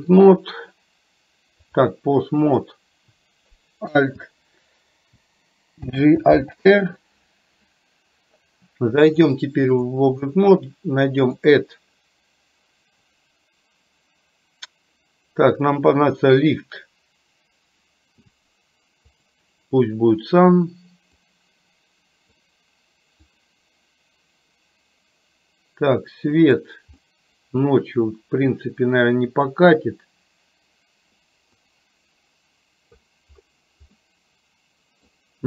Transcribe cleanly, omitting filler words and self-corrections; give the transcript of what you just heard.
Мод. Так, POS-мод. Alt-G, Alt-R. Зайдем теперь в Object-мод. Найдем Add. Так, нам понадобится lift. Пусть будет sun. Так, свет ночью, в принципе, наверное, не покатит.